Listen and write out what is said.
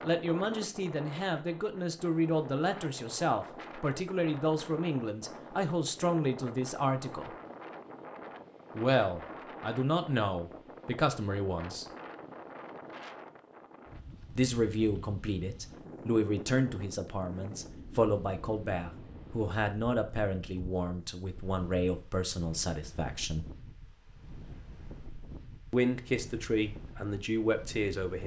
Let your majesty then have the goodness to read all the letters yourself, particularly those from England. I hold strongly to this article. Well, I do not know. The customary ones. This review completed, Louis returned to his apartments, followed by Colbert, who had not apparently warmed with one ray of personal satisfaction. The wind kissed the tree, and the dew wept tears over him.